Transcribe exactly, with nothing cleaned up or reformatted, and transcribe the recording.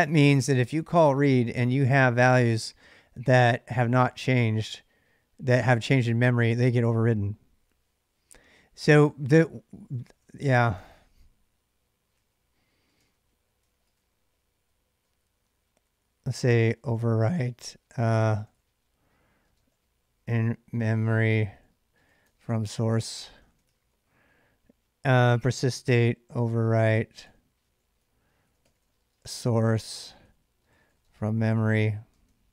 That means that if you call read and you have values that have not changed, that have changed in memory, they get overridden. So the, yeah. Let's say overwrite uh, in memory from source. Uh, persist state overwrite source from memory.